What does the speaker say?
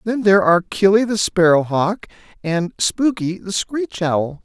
Then there are Killy the sparrowhawk and Spooky the screech owl.